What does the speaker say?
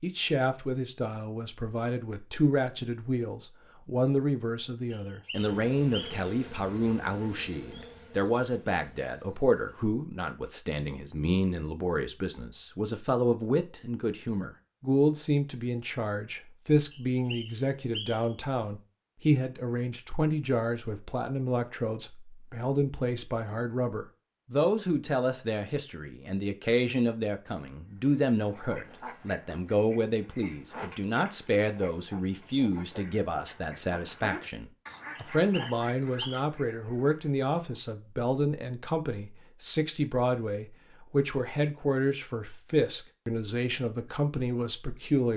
Each shaft with its dial was provided with 2 ratcheted wheels, one the reverse of the other. In the reign of Caliph Harun al-Rashid, there was at Baghdad a porter who, notwithstanding his mean and laborious business, was a fellow of wit and good humor. Gould seemed to be in charge, Fisk being the executive downtown. He had arranged 20 jars with platinum electrodes held in place by hard rubber. Those who tell us their history and the occasion of their coming do them no hurt. Let them go where they please, but do not spare those who refuse to give us that satisfaction. A friend of mine was an operator who worked in the office of Belden and Company, 60 Broadway, which were headquarters for Fisk. The organization of the company was peculiar.